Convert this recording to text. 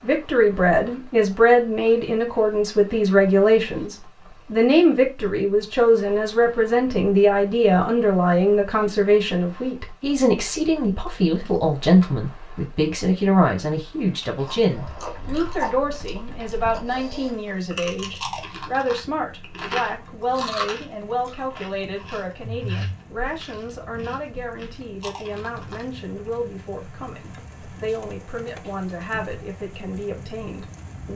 Victory bread is bread made in accordance with these regulations. The name Victory was chosen as representing the idea underlying the conservation of wheat. He's an exceedingly puffy little old gentleman, with big circular eyes and a huge double chin. Luther Dorsey is about 19 years of age, rather smart, black, well-made, and well-calculated for a Canadian. Rations are not a guarantee that the amount mentioned will be forthcoming. They only permit one to have it if it can be obtained.